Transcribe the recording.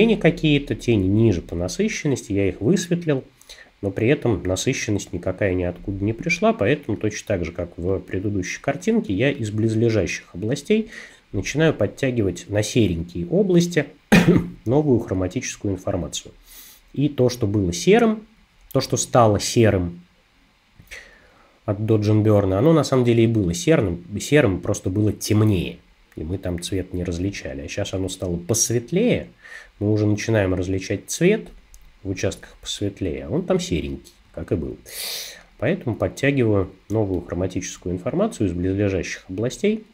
Тени какие-то, тени ниже по насыщенности, я их высветлил, но при этом насыщенность никакая ниоткуда не пришла, поэтому точно так же, как в предыдущей картинке, я из близлежащих областей начинаю подтягивать на серенькие области новую хроматическую информацию. И то, что было серым, то, что стало серым от Dodge and Burn, оно на самом деле и было серым, просто было темнее. И мы там цвет не различали. А сейчас оно стало посветлее, мы уже начинаем различать цвет в участках посветлее, а он там серенький, как и был. Поэтому подтягиваю новую хроматическую информацию из близлежащих областей.